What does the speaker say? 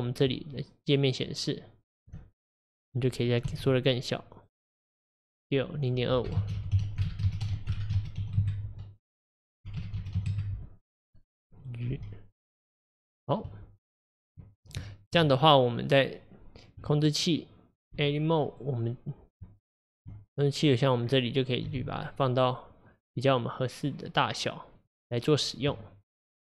我们这里的界面显示，你就可以再缩得更小，有 0.25。好，这样的话，我们在控制器 Edit Mode， 我们控制器像我们这里就可以去把它放到比较我们合适的大小来做使用。